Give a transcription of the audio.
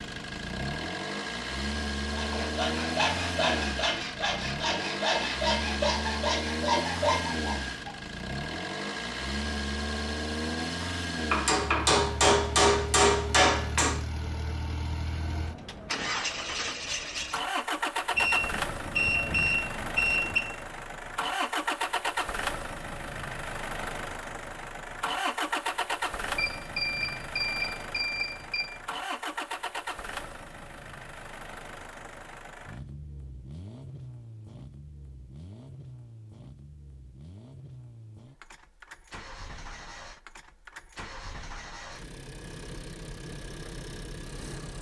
(no speech)